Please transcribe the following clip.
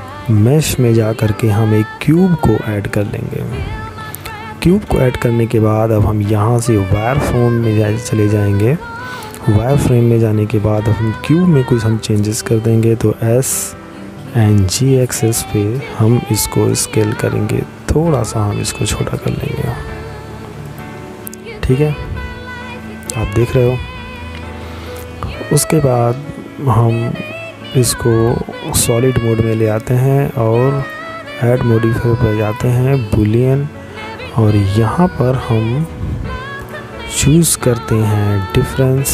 Mash में जा कर के हम एक क्यूब को ऐड कर लेंगे। क्यूब को ऐड करने के बाद अब हम यहाँ से वायर फ्रेम में चले जाएंगे। वायर फ्रेम में जाने के बाद हम क्यूब में कुछ हम चेंजेस कर देंगे। तो S एंड G एक्सेस पे हम इसको स्केल करेंगे, थोड़ा सा हम इसको छोटा कर लेंगे। ठीक है, आप देख रहे हो। उसके बाद हम इसको सॉलिड मोड में ले आते हैं और ऐड मॉडिफायर पर जाते हैं, बुलियन, और यहाँ पर हम चूज़ करते हैं डिफरेंस